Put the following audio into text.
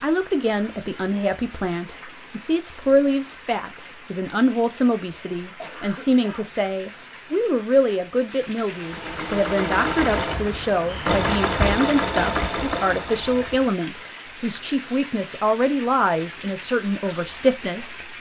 I look again at the unhappy plant and see its poor leaves fat with an unwholesome obesity, and seeming to say, "We were really a good bit mildewed, but have been doctored up for the show by being crammed and stuffed with artificial aliment, whose chief weakness already lies in a certain over-stiffness,